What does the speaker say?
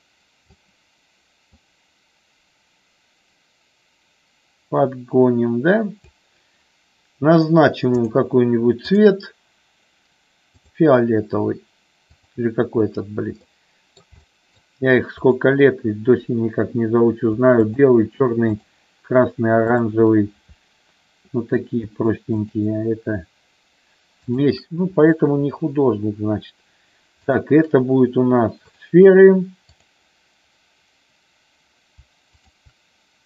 Подгоним, да? Назначим ему какой-нибудь цвет. Фиолетовый. Или какой этот, блин. Я их сколько лет ведь до сих никак не заучу. Знаю белый, черный, красный, оранжевый. Ну такие простенькие. А это смесь. Ну поэтому не художник, значит. Так, это будет у нас сферы.